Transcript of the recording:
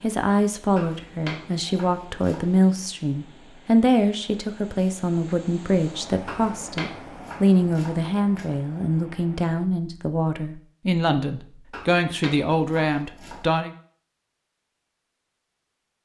His eyes followed her as she walked toward the mill stream, and there she took her place on the wooden bridge that crossed it, leaning over the handrail and looking down into the water. In London, going through the Old Round, dining